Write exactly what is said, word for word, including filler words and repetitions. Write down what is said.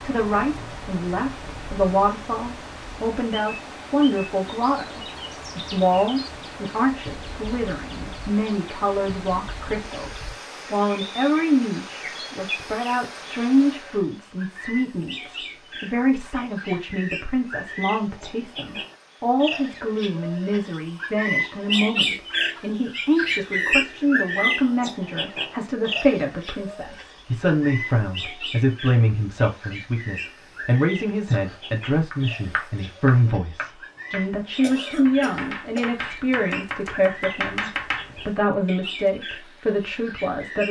To the right and left of the waterfall opened out wonderful grottos, with walls and arches glittering with many-colored rock crystals, while in every niche were spread out strange fruits and sweetmeats, the very sight of which made the princess long to taste them. All his gloom and misery vanished in a moment, and he anxiously questioned the welcome messenger as to the fate of the princess. He suddenly frowned, as if blaming himself for his weakness, and raising his head, addressed Mishi in a firm voice. And that she was too young and inexperienced to care for him. But that was a mistake, for the truth was that